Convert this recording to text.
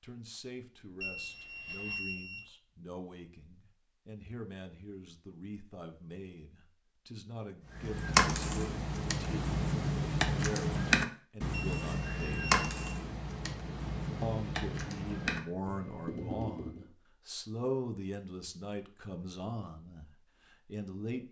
turn safe to rest, no dreams, no waking. And here, man, here's the wreath I've made. 'Tis not a gift that's worth and it will not fade. Long till eve and morn are gone, slow the endless night comes on, and late